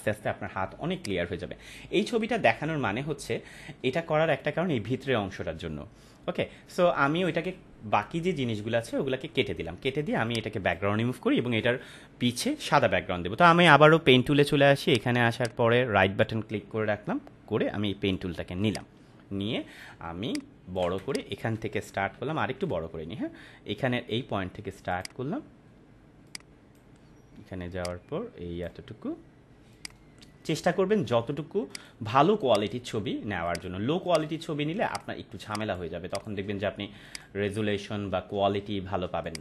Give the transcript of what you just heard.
আস্তে আস্তে আপনার হাত অনেক ক্লিয়ার হয়ে যাবে। এই ছবিটা দেখানোর মানে হচ্ছে এটা করার একটা কারণ এই ভিতরের অংশটার জন্য। ওকে, সো আমি ওইটাকে বাকি যে জিনিসগুলো আছে ওগুলোকে কেটে দিলাম, কেটে দিয়ে আমি এটাকে ব্যাকগ্রাউন্ড রিমুভ করি এবং এটার পিছে সাদা ব্যাকগ্রাউন্ড দেবো। তো আমি আবারও পেন টুলে চলে আসি, এখানে আসার পরে রাইট বাটন ক্লিক করে রাখলাম, করে আমি এই পেন টুলটাকে নিলাম, নিয়ে আমি বড় করে এখান থেকে স্টার্ট করলাম, আরেকটু বড় করে নিই। হ্যাঁ, এখানের এই পয়েন্ট থেকে স্টার্ট করলাম, এখানে যাওয়ার পর এই এতটুকু। চেষ্টা করবেন যতটুকু ভালো কোয়ালিটির ছবি নেওয়ার জন্য। লো কোয়ালিটির ছবি নিলে আপনার একটু ঝামেলা হয়ে যাবে, তখন দেখবেন যে আপনি রেজুলেশন বা কোয়ালিটি ভালো পাবেন।